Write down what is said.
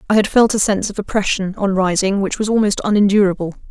I had felt a sense of oppression on rising which was almost unendurable.